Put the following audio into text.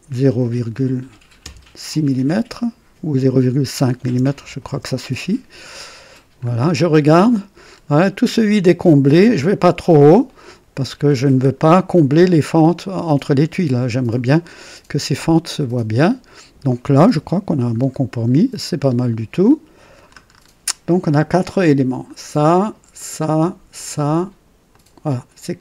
0,6 mm ou 0,5 mm, je crois que ça suffit. Voilà, je regarde. Voilà, tout ce vide est comblé. Je ne vais pas trop haut parce que je ne veux pas combler les fentes entre les tuiles. J'aimerais bien que ces fentes se voient bien. Donc là, je crois qu'on a un bon compromis. C'est pas mal du tout. Donc on a 4 éléments. Ça, ça, ça. Voilà, c'est